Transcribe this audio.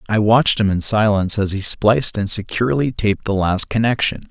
I watched him in silence as he spliced and securely taped the last connection.